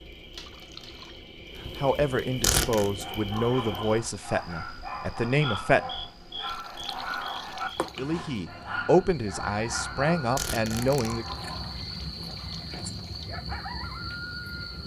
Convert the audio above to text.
however indisposed, would know the voice of Fetnah at the name of Fetnah. Ilihi opened his eyes, sprang up, and knowing the